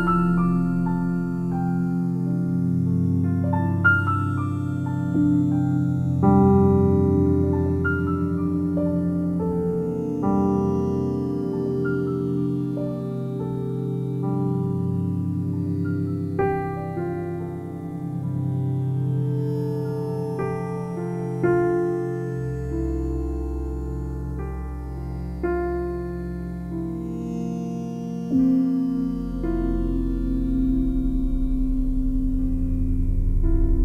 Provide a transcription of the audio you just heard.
(no speech)